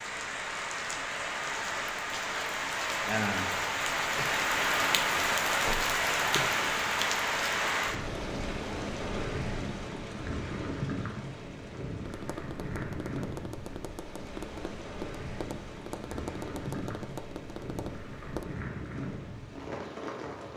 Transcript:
(no speech)